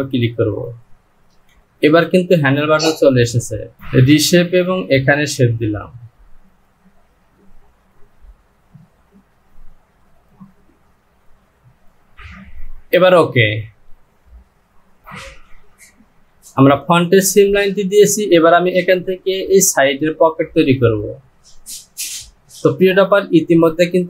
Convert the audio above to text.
Click করব। এবার কিন্তু হ্যান্ডেল বাটন চলে এসেছে, রিশেপ এবং এখানে শেপ দিলাম। এবার ওকে, আমরা ফন্টের সিম লাইনটি দিয়েছি। এবার আমি এখান থেকে এই সাইডের পকেট তৈরি করব। তো প্রিয় টপার, ইতিমধ্যে কিন্তু